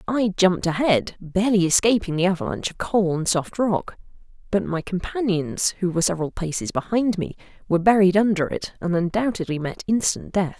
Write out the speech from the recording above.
I jumped ahead, barely escaping the avalanche of coal and soft rock. But my companions, who were several paces behind me, were buried under it and undoubtedly met instant death.